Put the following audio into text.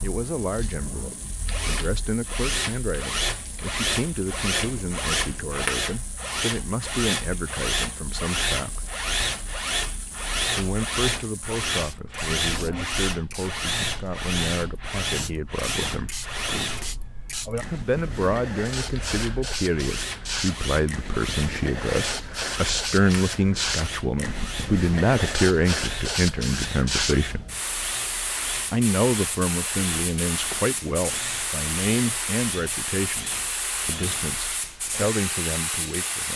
It was a large envelope, addressed in a clerk's handwriting, and she came to the conclusion, as she tore it open, that it must be an advertisement from some stock. He went first to the post office, where he registered and posted to Scotland Yard a packet he had brought with him. "I have been abroad during a considerable period," replied the person she addressed, a stern-looking Scotchwoman, who did not appear anxious to enter into conversation. "I know the firm of Findlay and Ince quite well, by name and reputation." The distance held him for them to wait for